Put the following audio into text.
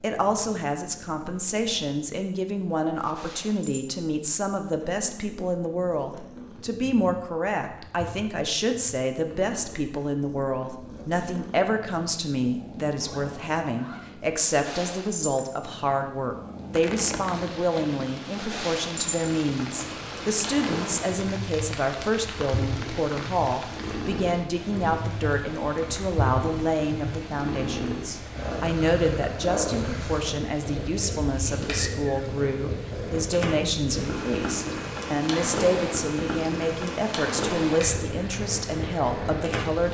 It also has its compensations in giving one an opportunity to meet some of the best people in the world. To be more correct, I think I should say the best people in the world. Nothing ever comes to me that is worth having, except as the result of hard work. They responded willingly in proportion to their means. The students, as in the case of our first building, Porter Hall, began digging out the dirt in order to allow the laying of the foundations. I noted that just in proportion as the usefulness of the school grew, his donations increased, and Miss Davidson began making efforts to enlist the interest and help of the colored